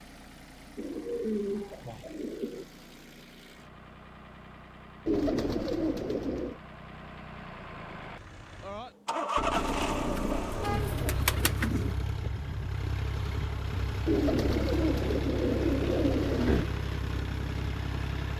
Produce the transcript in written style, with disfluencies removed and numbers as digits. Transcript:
(no speech)